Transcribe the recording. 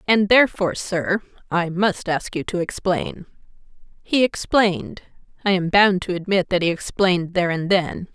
And therefore, sir, I must ask you to explain." He explained. I am bound to admit that he explained there and then.